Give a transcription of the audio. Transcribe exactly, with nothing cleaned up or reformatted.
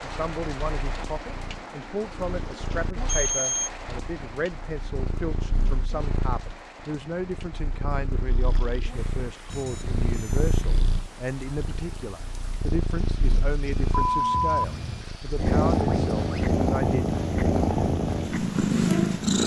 fumbled in one of his pockets and pulled from it a scrap of paper and a bit of red pencil filched from some carpet. There was no difference in kind between the operation of first cause in the universal and in the particular. The difference is only a difference of scale, but the power itself is identical.